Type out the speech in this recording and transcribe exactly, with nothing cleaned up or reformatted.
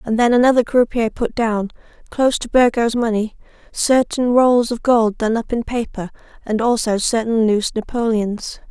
And then another croupier put down, close to Burgo's money, certain rolls of gold done up in paper, and also certain loose Napoleons.